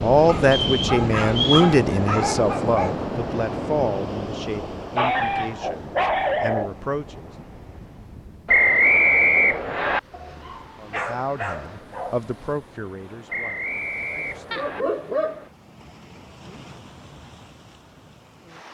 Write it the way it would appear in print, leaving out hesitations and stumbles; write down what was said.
All that which a man wounded in his self-love could let fall in the shape of imprecations and reproaches on the bowed head of the procurator's wife.